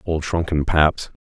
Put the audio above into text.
old shrunken paps.